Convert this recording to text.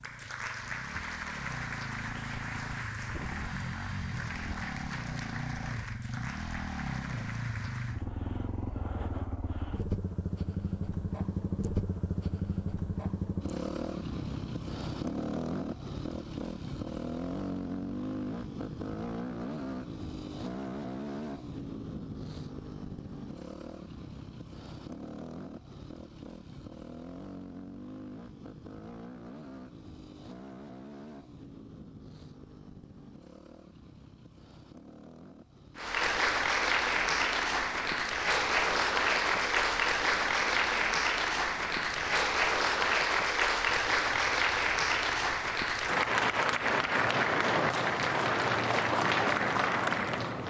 (no speech)